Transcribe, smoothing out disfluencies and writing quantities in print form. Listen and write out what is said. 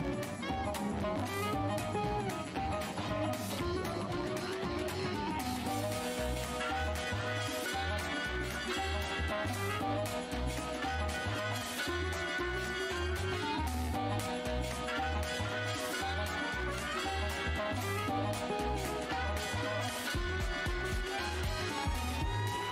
(no speech)